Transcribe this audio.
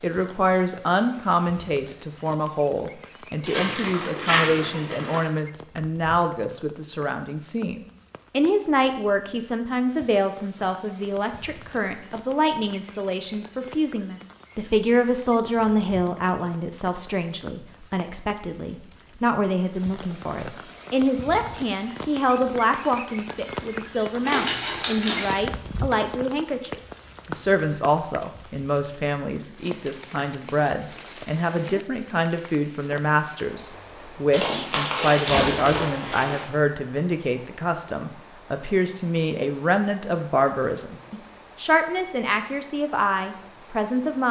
It requires uncommon taste to form a whole, and to introduce accommodations and ornaments analogous with the surrounding scene. In his night work he sometimes avails himself of the electric current of the lightning installation for fusing them. The figure of a soldier on the hill outlined itself strangely, unexpectedly, not where they had been looking for it. In his left hand he held a black walking stick with a silver mount, in his right a light blue handkerchief. The servants also, in most families, eat this kind of bread, and have a different kind of food from their masters, which, in spite of all the arguments I have heard to vindicate the custom, appears to me a remnant of barbarism. Sharpness and accuracy of eye, presence of mind,